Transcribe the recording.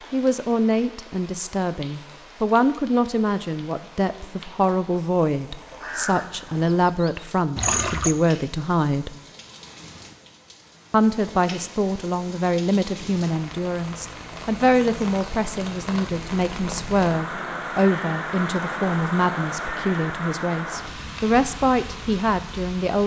He was ornate and disturbing, for one could not imagine what depth of horrible void such an elaborate front could be worthy to hide. Hunted by his thought along the very limit of human endurance, and very little more pressing was needed to make him swerve over into the form of madness peculiar to his race. The respite he had during the old